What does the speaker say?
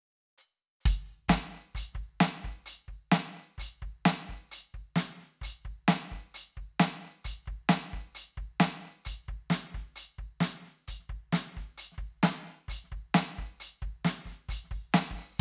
(no speech)